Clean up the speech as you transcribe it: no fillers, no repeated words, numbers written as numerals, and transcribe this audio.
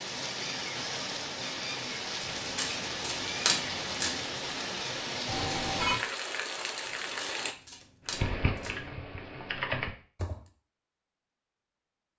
(no speech)